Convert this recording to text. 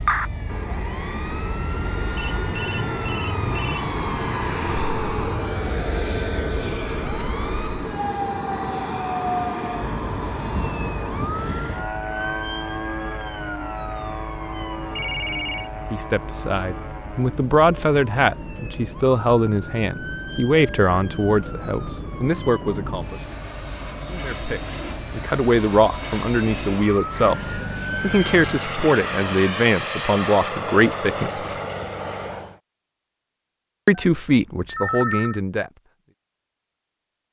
He stepped aside, and with the broad-feathered hat, which he still held in his hand, he waved her on towards the house. When this work was accomplished, they took their picks and cut away the rock from underneath the wheel itself, taking care to support it as they advanced upon blocks of great thickness. Every 2 feet, which the hole gained in depth,